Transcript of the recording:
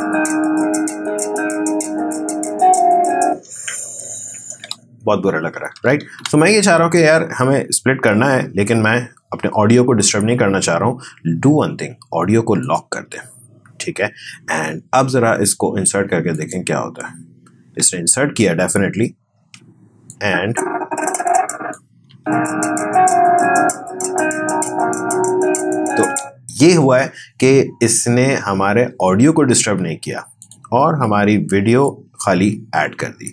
बहुत बुरा लग रहा है, राइट। सो मैं ये चाह रहा हूँ कि यार हमें स्प्लिट करना है, लेकिन मैं अपने ऑडियो को डिस्टर्ब नहीं करना चाह रहा हूँ। डू वन थिंग, ऑडियो को लॉक कर दें, ठीक है। एंड अब ज़रा इसको इंसर्ट करके देखें क्या होता है। इसने इंसर्ट किया डेफिनेटली, एंड तो ये हुआ है कि इसने हमारे ऑडियो को डिस्टर्ब नहीं किया और हमारी वीडियो खाली ऐड कर दी।